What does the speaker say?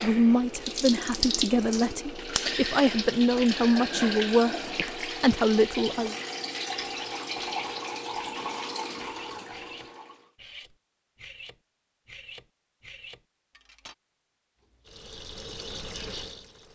We might have been happy together, Letty, if I had but known how much you were worth, and how little I...